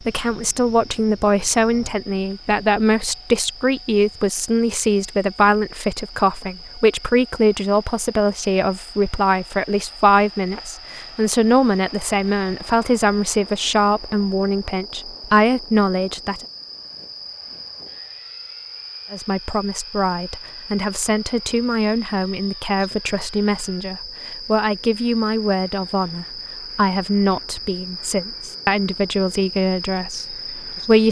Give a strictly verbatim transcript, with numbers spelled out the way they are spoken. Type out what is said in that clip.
The Count was still watching the boy so intently that that most discreet youth was suddenly seized with a violent fit of coughing, which precluded all possibility of reply for at least five minutes, and Sir Norman at the same moment felt his arm receive a sharp and warning pinch. I acknowledge that as my promised bride, and have sent her to my own home in the care of a trusty messenger, where I give you my word of honour. I have not been since that individual's eager address. Were you